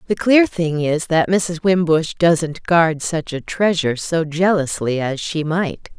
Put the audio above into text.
The clear thing is that Mrs. Wimbush doesn't guard such a treasure so jealously as she might.